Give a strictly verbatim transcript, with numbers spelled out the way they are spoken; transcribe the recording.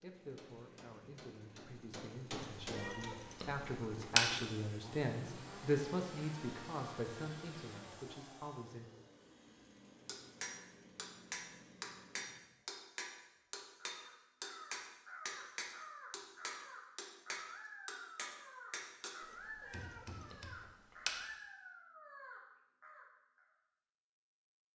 If therefore our ignorant previously intentionality afterwards actually understands, this must needs be caused by some intellect which is always in